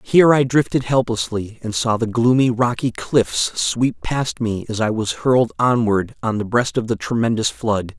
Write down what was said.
Here I drifted helplessly and saw the gloomy rocky cliffs sweep past me as I was hurled onward on the breast of the tremendous flood.